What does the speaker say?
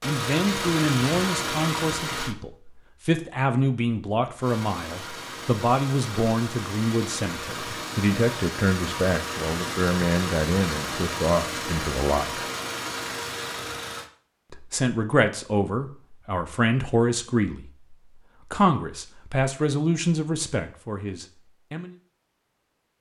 and then through an enormous concourse of people, Fifth Avenue being blocked for a mile, the body was borne to Greenwood Cemetery. The detective turned his back while the fair man got in and pushed off into the lot. Sent regrets over our friend Horace Greeley. Congress passed resolutions of respect for his eminent